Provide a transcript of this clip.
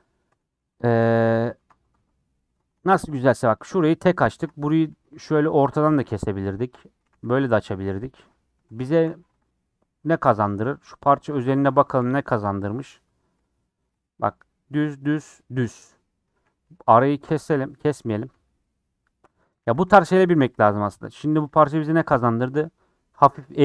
Nasıl güzelse bak. Şurayı tek açtık. Burayı şöyle ortadan da kesebilirdik. Böyle de açabilirdik. Bize ne kazandırır? Şu parça özeline bakalım ne kazandırmış. Bak düz. Arayı keselim. Kesmeyelim. Ya bu tarz şeyleri bilmek lazım aslında. Şimdi bu parça bize ne kazandırdı? Hafif